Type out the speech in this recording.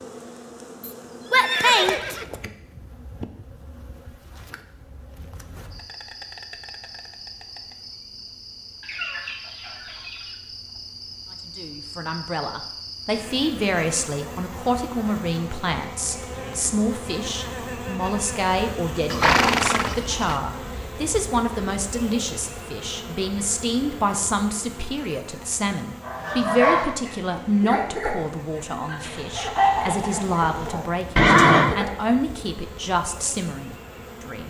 Wet paint? To do for an umbrella. They feed variously on aquatic or marine plants, small fish, molluscae or dead bodies, the char. This is one of the most delicious fish, being esteemed by some superior to the salmon. Be very particular not to pour the water on the fish, as it is liable to break it, and only keep it just simmering.